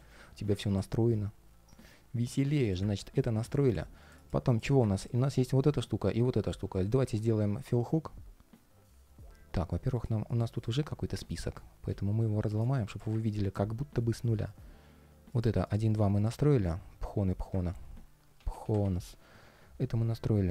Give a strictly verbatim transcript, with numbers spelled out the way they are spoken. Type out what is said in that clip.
У тебя все настроено. Веселее же, значит, это настроили. Потом, чего у нас? У нас есть вот эта штука и вот эта штука. Давайте сделаем fill hook. Так, во-первых, нам, у нас тут уже какой-то список, поэтому мы его разломаем, чтобы вы видели, как будто бы с нуля. Вот это один два мы настроили. Пхоны, пхона. Пхонс. Это мы настроили.